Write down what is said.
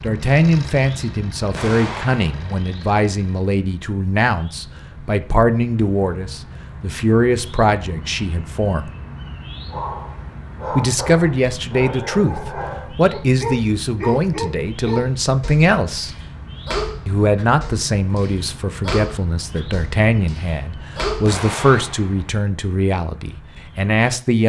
D'Artagnan fancied himself very cunning when advising Milady to renounce, by pardoning De Wardes, the furious project she had formed. We discovered yesterday the truth. What is the use of going today to learn something else? Who had not the same motives for forgetfulness that D'Artagnan had, was the first to return to reality, and asked the